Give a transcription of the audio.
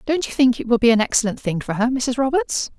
Don't you think it would be an excellent thing for her, Mrs. Roberts?